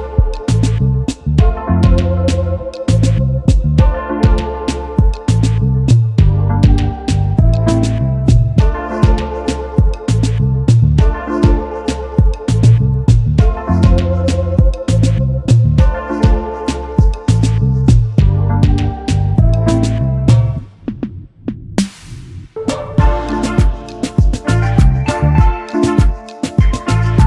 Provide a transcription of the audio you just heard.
(no speech)